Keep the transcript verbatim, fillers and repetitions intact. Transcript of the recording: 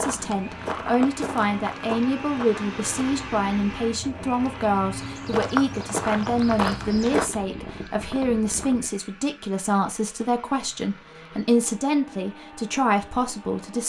his tent, only to find that amiable Ridley besieged by an impatient throng of girls who were eager to spend their money for the mere sake of hearing the Sphinx's ridiculous answers to their question, and incidentally to try if possible to discover